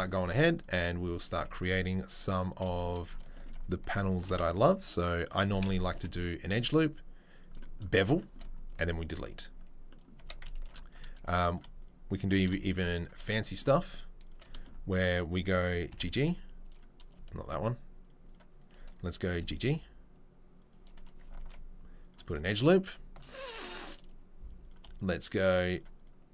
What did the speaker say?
go on ahead and we will start creating some of the panels that I love. So I normally like to do an edge loop, bevel, and then we delete. We can do even fancy stuff where we go GG, not that one. Let's go GG. Let's put an edge loop. Let's go